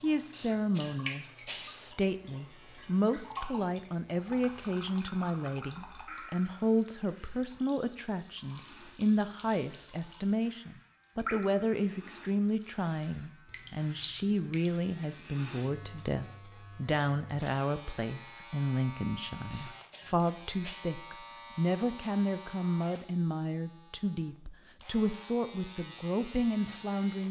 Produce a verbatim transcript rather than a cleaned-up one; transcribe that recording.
He is ceremonious, stately, most polite on every occasion to my lady, and holds her personal attractions in the highest estimation. But the weather is extremely trying, and she really has been bored to death down at our place in Lincolnshire. Fog too thick, never can there come mud and mire too deep to assort with the groping and floundering